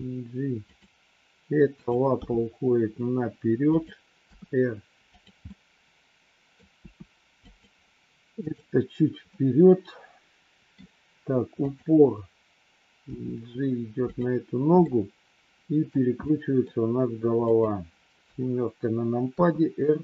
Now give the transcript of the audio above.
G. Эта лапа уходит наперед. R. Это чуть вперед. Так, упор G идет на эту ногу и перекручивается у нас голова. Семерка на нампаде, R